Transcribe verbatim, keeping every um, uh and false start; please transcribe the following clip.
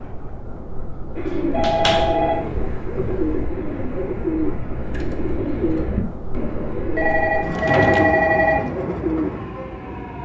(no speech)